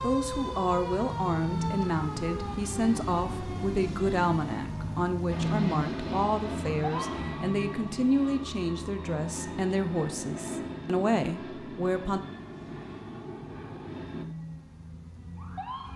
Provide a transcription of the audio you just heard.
Those who are well armed and mounted he sends off with a good almanac, on which are marked all the fairs, and they continually change their dress and their horses. And away, whereupon